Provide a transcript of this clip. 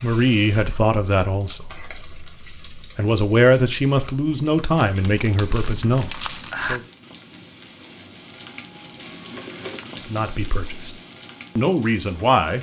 Marie had thought of that also, and was aware that she must lose no time in making her purpose known. So, not be purchased. No reason why.